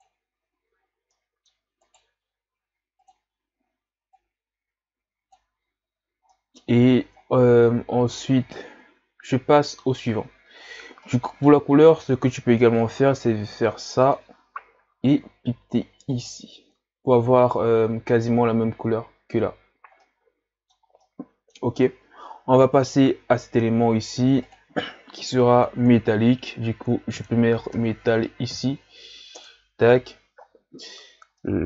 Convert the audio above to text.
Et ensuite, je passe au suivant. Du coup, pour la couleur, ce que tu peux également faire, c'est faire ça et piquer ici pour avoir quasiment la même couleur que là. Ok, on va passer à cet élément ici qui sera métallique. Du coup, je peux mettre métal ici. Tac.